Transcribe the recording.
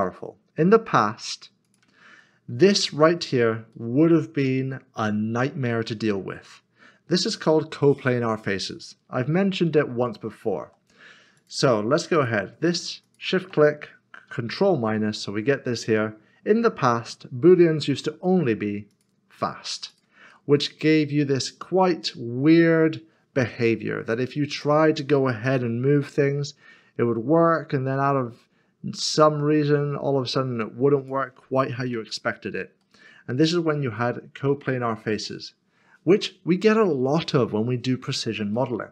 powerful. In the past, this right here would have been a nightmare to deal with. This is called coplanar faces. I've mentioned it once before. So let's go ahead. This shift click, control minus, so we get this here. In the past, booleans used to only be fast, which gave you this quite weird behavior that if you tried to go ahead and move things, it would work, and then out of some reason, all of a sudden it wouldn't work quite how you expected it. And this is when you had coplanar faces, which we get a lot of when we do precision modeling.